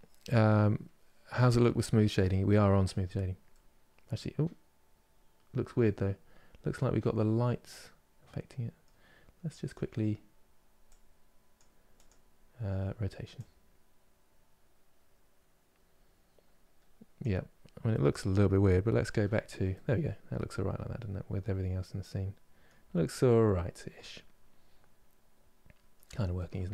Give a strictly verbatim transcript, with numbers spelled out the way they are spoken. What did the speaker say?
Um, how's it look with smooth shading? We are on smooth shading. Actually, oh, looks weird though. Looks like we've got the lights affecting it. Let's just quickly uh, rotation. Yeah, I mean it looks a little bit weird, but let's go back to, there we go, that looks alright like that, doesn't it, with everything else in the scene. Looks alright-ish. Kind of working, isn't it?